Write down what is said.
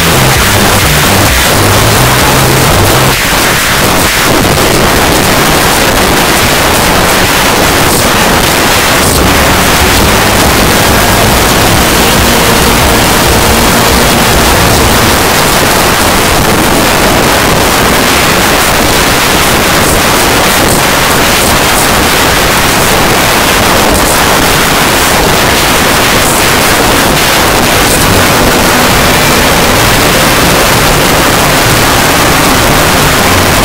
(no speech)